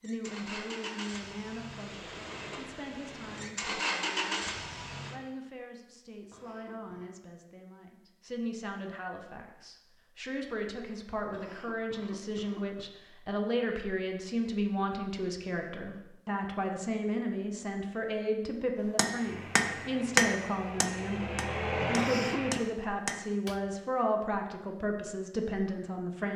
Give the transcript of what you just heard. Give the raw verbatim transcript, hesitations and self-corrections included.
The new employee will be a man of pleasure, and spend his time letting affairs of state slide on as best they might. Sidney sounded Halifax. Shrewsbury took his part with a courage and decision which, at a later period, seemed to be wanting to his character. Attacked by the same enemy, sent for aid to Pippin the Frank, instead of calling on him, and for the future the papacy was, for all practical purposes, dependent on the Franks.